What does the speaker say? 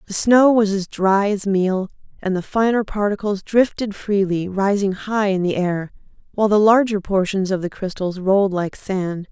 The snow was as dry as meal, and the finer particles drifted freely, rising high in the air, while the larger portions of the crystals rolled like sand.